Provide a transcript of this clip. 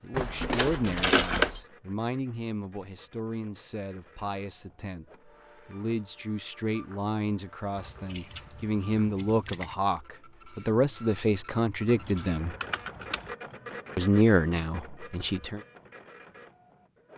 They were extraordinary eyes, reminding him of what historians said of Pius X. The lids drew straight lines across them, giving him the look of a hawk, but the rest of the face contradicted them. It was nearer now, and she turned.